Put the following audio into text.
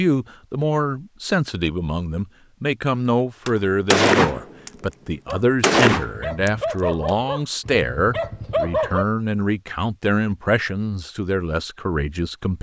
few, the more sensitive among them, may come no further than the door, but the others enter, and after a long stare return and recount their impressions to their less courageous companions.